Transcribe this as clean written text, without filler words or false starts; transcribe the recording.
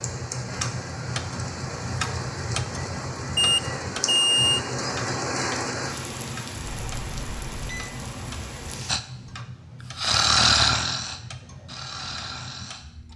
(no speech)